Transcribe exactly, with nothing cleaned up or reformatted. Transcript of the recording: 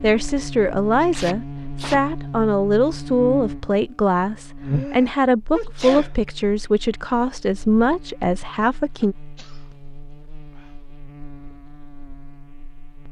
Their sister Eliza sat on a little stool of plate glass and had a book full of pictures which had cost as much as half a kingdom.